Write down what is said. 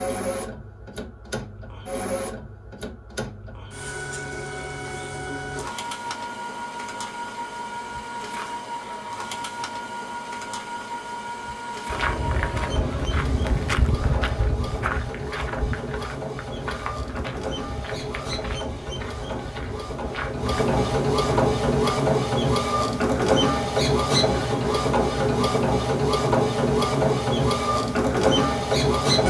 (no speech)